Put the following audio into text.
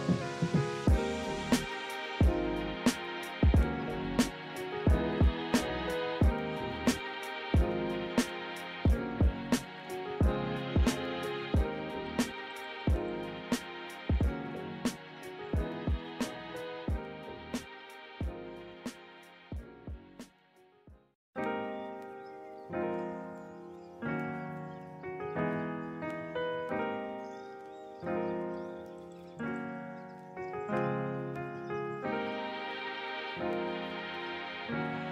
(no speech)